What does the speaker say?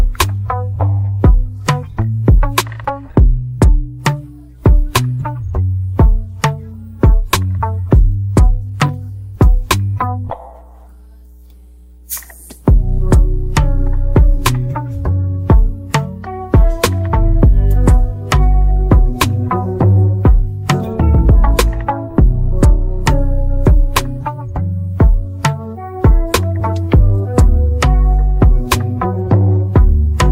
(no speech)